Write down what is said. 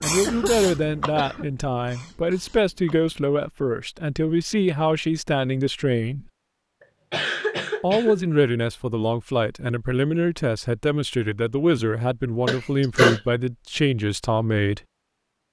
and you'll do better than that in time, but it's best to go slow at first until we see how she's standing the strain. All was in readiness for the long flight, and a preliminary test had demonstrated that the Whizzer had been wonderfully improved by the changes Tom made.